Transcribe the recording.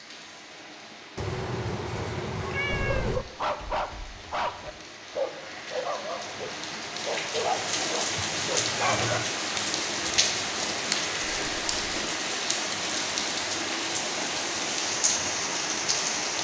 (no speech)